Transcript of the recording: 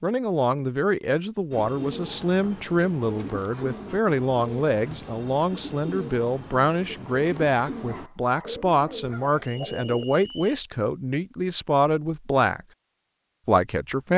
Running along the very edge of the water was a slim, trim little bird with fairly long legs, a long, slender bill, brownish-gray back with black spots and markings, and a white waistcoat neatly spotted with black. Flycatcher